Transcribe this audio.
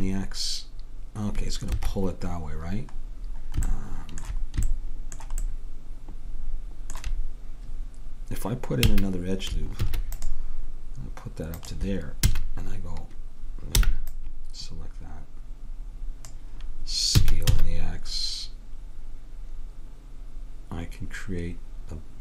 the X. Okay, it's going to pull it that way, right? If I put in another edge loop, I put that up to there, and I go select that, scale in the X, I can create a